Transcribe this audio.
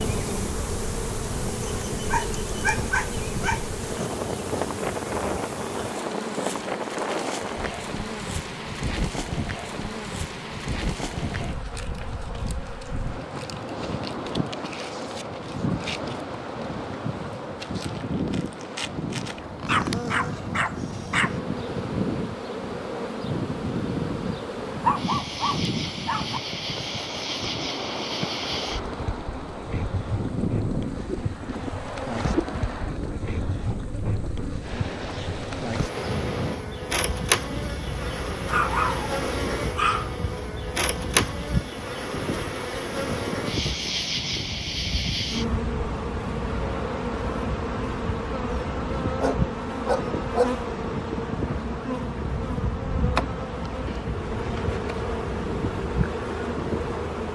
(no speech)